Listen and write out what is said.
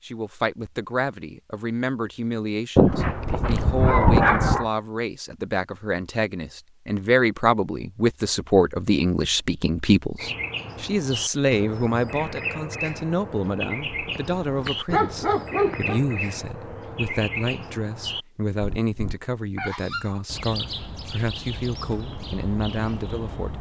She will fight with the gravity of remembered humiliations, with the whole awakened Slav race at the back of her antagonist, and very probably with the support of the English-speaking peoples. She is a slave whom I bought at Constantinople, madame, the daughter of a prince. But you, he said, with that light dress, and without anything to cover you but that gauze scarf, perhaps you feel cold? And Madame de Villefort